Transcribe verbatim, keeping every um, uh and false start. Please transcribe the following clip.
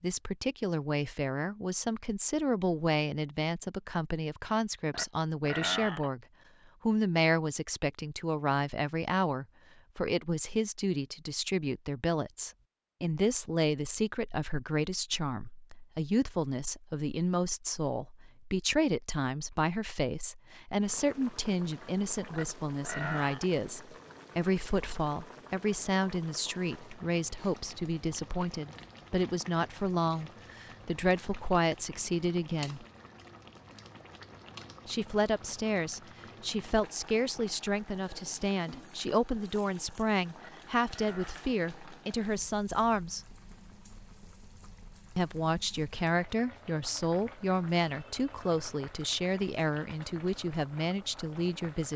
This particular wayfarer was some considerable way in advance of a company of conscripts on the way to Cherbourg, whom the mayor was expecting to arrive every hour, for it was his duty to distribute their billets. In this lay the secret of her greatest charm, a youthfulness of the inmost soul, betrayed at times by her face, and a certain tinge of innocent wistfulness in her ideas. Every footfall, every sound in the street, raised hopes to be disappointed, but it was not for long. The dreadful quiet succeeded again. She fled upstairs. She felt scarcely strength enough to stand. She opened the door and sprang, half dead with fear, into her son's arms. I have watched your character, your soul, your manner too closely to share the error into which you have managed to lead your visitor.